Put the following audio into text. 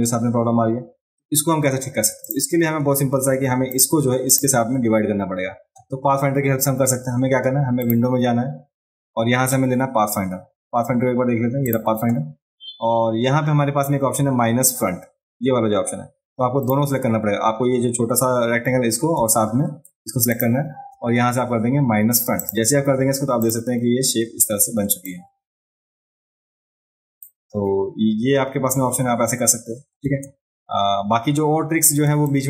साथ में प्रॉब्लम आ रही है, इसको हम कैसे ठीक कर सकते हैं। इसके लिए हमें बहुत सिंपल सा है कि हमें इसको जो है इसके साथ में डिवाइड करना पड़ेगा। तो पाथफाइंडर की हेल्प से हम कर सकते हैं। हमें क्या करना है, हमें विंडो में जाना है और यहाँ से हमें लेना है पाथफाइंडर। पाथफाइंडर एक बार देख लेते हैं, ये रहा पाथफाइंडर। और यहाँ पे हमारे पास में एक ऑप्शन है माइनस फ्रंट, ये वाला जो ऑप्शन है, तो आपको दोनों सेलेक्ट करना पड़ेगा। आपको ये जो छोटा सा रेक्टेंगल इसको और साथ में इसको सिलेक्ट करना है और यहाँ से आप कर देंगे माइनस फ्रंट। जैसे आप कर देंगे इसको तो आप देख सकते हैं कि ये शेप इस तरह से बन चुकी है। तो ये आपके पास में ऑप्शन है, आप ऐसे कर सकते हो, ठीक है। बाकी जो और ट्रिक्स जो है वो बीच